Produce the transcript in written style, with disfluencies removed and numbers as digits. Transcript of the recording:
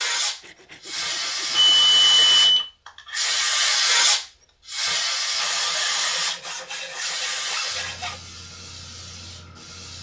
(no speech)